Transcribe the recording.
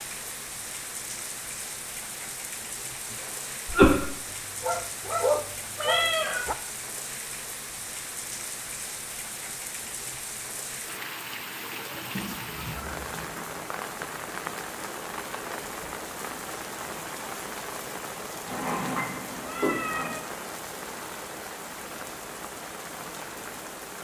(no speech)